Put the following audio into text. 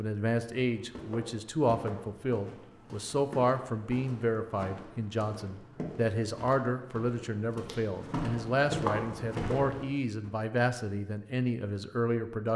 an advanced age which is too often fulfilled, was so far from being verified in Johnson that his ardor for literature never failed, and his last writings had more ease and vivacity than any of his earlier productions.